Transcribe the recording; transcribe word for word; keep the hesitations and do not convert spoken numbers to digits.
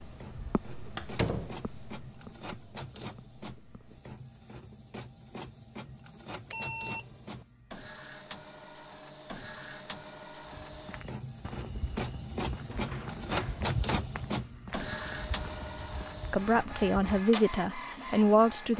Abruptly on her visitor and walked to